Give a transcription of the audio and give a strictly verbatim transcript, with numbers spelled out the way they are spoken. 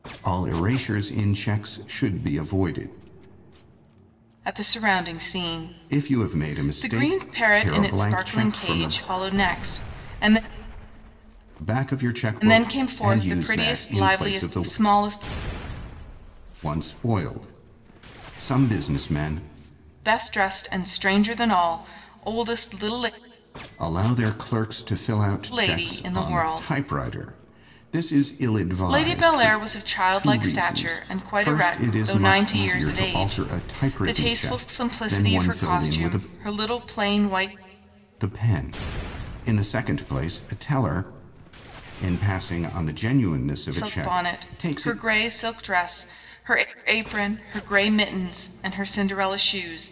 All erasures in checks should be avoided. At the surrounding scene, if you have made a mistake, the green parrot in its sparkling cage followed next, and then back of your checkbook, and then came forth the prettiest, liveliest, the smallest, once spoiled. Some businessmen, best dressed and stranger than all, oldest little lady, allow their clerks to fill out lady checks in the on world. Typewriter. This is ill-advised. Lady Belair was of childlike stature and quite First, erect, though ninety years of age. The tasteful simplicity of her costume, her little plain white the pen. In the second place, a teller, in passing on the genuineness of a silk check, bonnet, takes her gray silk dress, her apron, her gray mittens, and her Cinderella shoes.